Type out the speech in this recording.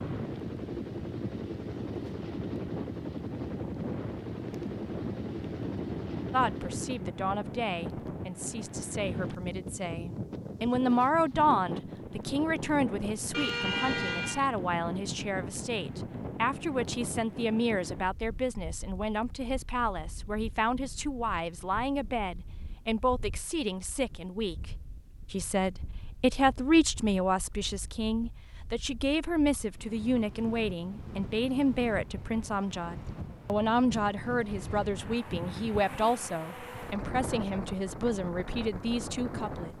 God perceived the dawn of day, and ceased to say her permitted say. And when the morrow dawned, the king returned with his suite from hunting and sat a while in his chair of estate, after which he sent the emirs about their business and went up to his palace, where he found his 2 wives lying abed, and both exceeding sick and weak. He said, "It hath reached me, O auspicious king, that she gave her missive to the eunuch in waiting, and bade him bear it to Prince Amjad. When Amjad heard his brothers weeping, he wept also, and pressing him to his bosom repeated these 2 couplets.